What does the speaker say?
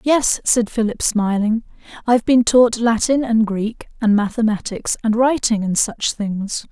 "Yes," said Philip, smiling. "I've been taught Latin and Greek and mathematics and writing and such things."